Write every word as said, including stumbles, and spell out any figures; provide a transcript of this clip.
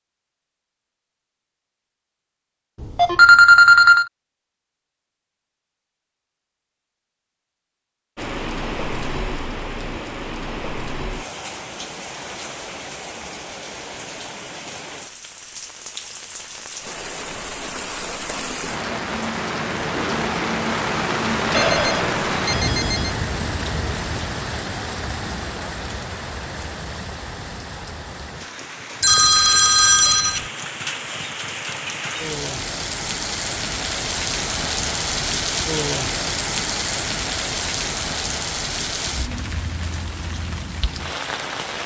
(no speech)